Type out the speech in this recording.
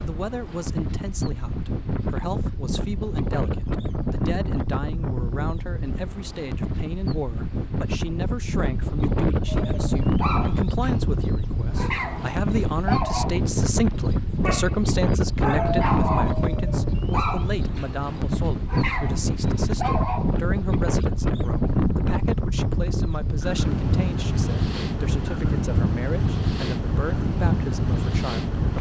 The weather was intensely hot. Her health was feeble and delicate. The dead and dying were around her in every stage of pain and horror, but she never shrank from the duty she had assumed. In compliance with your request, I have the honor to state succinctly the circumstances connected with my acquaintance with the late Madame Ossoli, your deceased sister, during her residence in Rome. The packet which she placed in my possession contained, she said, the certificates of her marriage, and of the birth and baptism of her child.